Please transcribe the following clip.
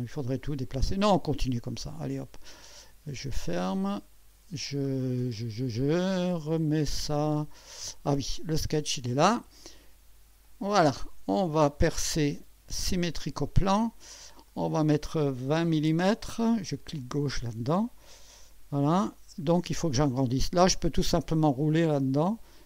Il faudrait tout déplacer. Non, on continue comme ça. Allez hop. Je ferme. Je remets ça. Ah oui, le sketch il est là. Voilà. On va percer symétrique au plan. On va mettre 20 mm. Je clique gauche là-dedans. Voilà. Donc il faut que j'agrandisse. Là, je peux tout simplement rouler là-dedans.